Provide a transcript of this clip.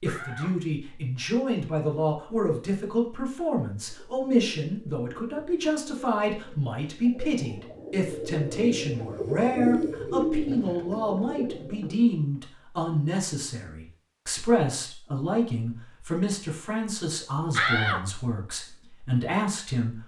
If the duty enjoined by the law were of difficult performance, omission, though it could not be justified, might be pitied. If temptation were rare, a penal law might be deemed unnecessary. Expressed a liking for Mr. Francis Osborne's works, and asked him